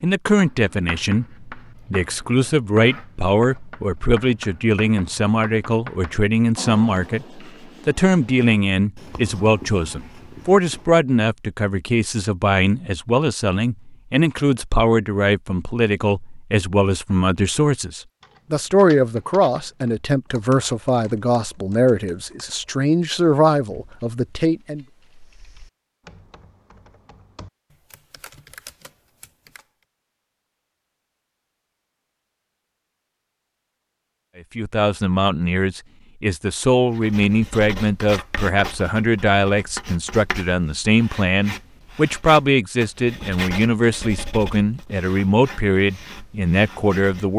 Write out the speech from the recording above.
In the current definition, the exclusive right, power, or privilege of dealing in some article or trading in some market, the term dealing in is well chosen, for it is broad enough to cover cases of buying as well as selling and includes power derived from political as well as from other sources. The story of the cross, an attempt to versify the gospel narratives, is a strange survival of the Tate and a few thousand mountaineers is the sole remaining fragment of perhaps 100 dialects constructed on the same plan, which probably existed and were universally spoken at a remote period in that quarter of the world.